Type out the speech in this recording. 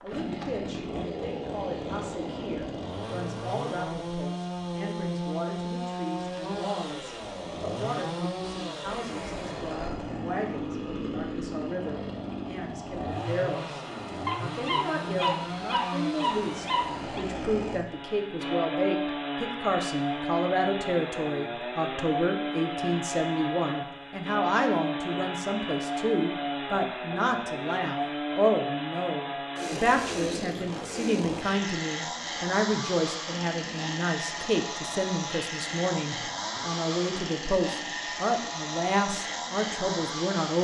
A weak pitch, they call it asakir, runs all around the pit and brings water to the trees and walls. Water can be used in houses as well, wagons for the Arkansas River, and is kept in barrels. They were not ill, not in the least, which proved that the cake was well baked. Kit Carson, Colorado Territory, October 1871, and how I longed to run someplace too, but not to laugh. Oh no. The bachelors have been exceedingly kind to me, and I rejoiced in having a nice cake to send them Christmas morning on our way to the post. But alas, our troubles were not over.